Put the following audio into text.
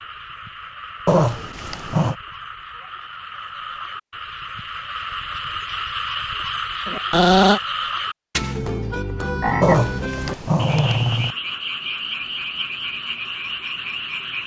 (no speech)